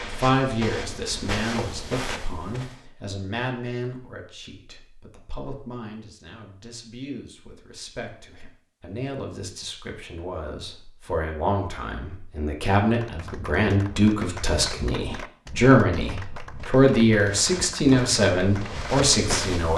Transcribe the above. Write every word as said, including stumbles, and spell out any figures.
five years this man was looked upon as a madman or a cheat, but the public mind is now disabused with respect to him. A nail of this description was, for a long time, in the cabinet of the Grand Duke of Tuscany, Germany, toward the year sixteen oh seven or sixteen oh